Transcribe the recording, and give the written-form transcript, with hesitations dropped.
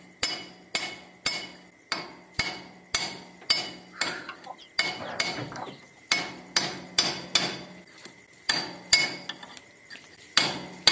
(no speech)